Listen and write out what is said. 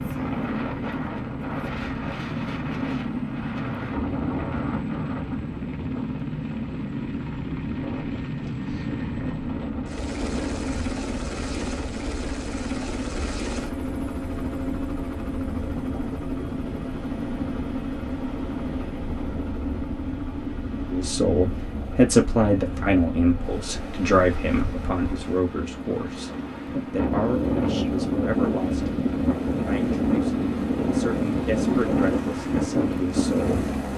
His soul had supplied the final impulse to drive him upon his rover's course. That hour when he was forever lost, trying to reason a certain desperate breathlessness of his soul